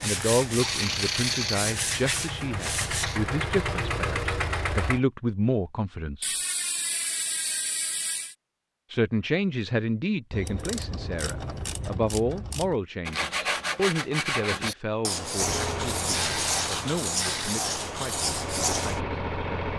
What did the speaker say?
and the dog looked into the prince's eyes just as she had, with this difference perhaps, that he looked with more confidence. Certain changes had indeed taken place in Sarah, above all, moral changes. All his infidelity fell before the but no one would commit trifles.